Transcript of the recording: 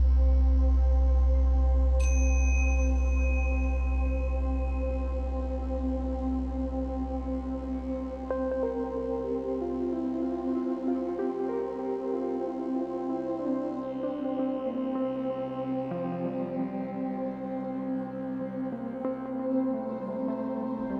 (no speech)